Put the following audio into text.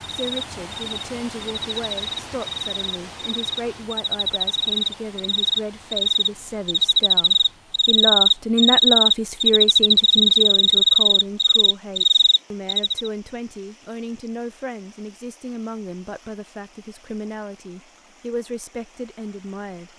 Sir Richard, who had turned to walk away, stopped suddenly, and his great white eyebrows came together in his red face with a savage scowl. He laughed, and in that laugh his fury seemed to congeal into a cold and cruel hate. A man of 22, owning to no friends and existing among them but by the fact of his criminality, he was respected and admired.